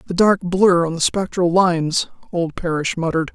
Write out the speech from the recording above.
The dark blur on the spectral lines, Old Parrish muttered.